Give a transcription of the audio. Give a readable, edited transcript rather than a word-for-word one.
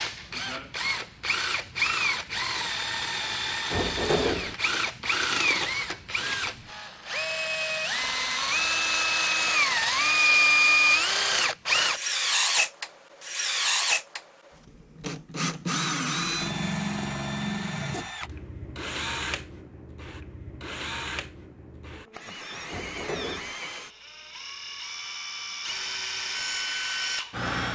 (no speech)